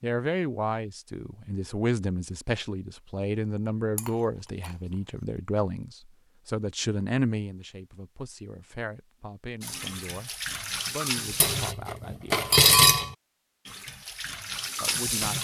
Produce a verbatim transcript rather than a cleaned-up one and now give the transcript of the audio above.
They are very wise too, and this wisdom is especially displayed in the number of doors they have in each of their dwellings, so that should an enemy in the shape of a pussy or a ferret pop in some door, Bunny would just pop out at the end. But would you not